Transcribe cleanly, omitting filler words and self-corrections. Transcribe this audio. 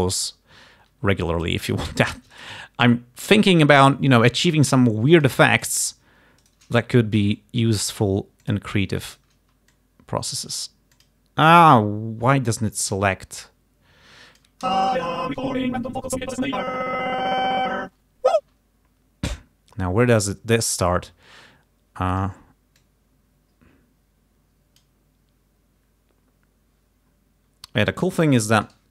regularly, if you want that. I'm thinking about, achieving some weird effects that could be useful in creative processes. Why doesn't it select? I am recording random vocals with a layer. Now, where does this start? Yeah, the cool thing is that